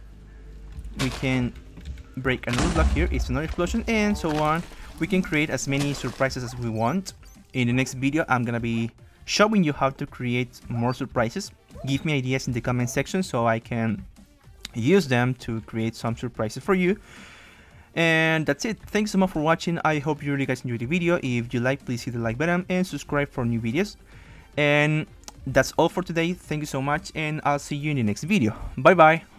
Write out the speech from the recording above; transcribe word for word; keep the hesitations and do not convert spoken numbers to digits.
We can break another block here. It's another explosion and so on. We can create as many surprises as we want. In the next video, I'm gonna be showing you how to create more surprises. Give me ideas in the comment section so I can use them to create some surprises for you. And that's it. Thanks so much for watching. I hope you really guys enjoyed the video. If you like, please hit the like button and subscribe for new videos. And that's all for today. Thank you so much, and I'll see you in the next video. Bye bye.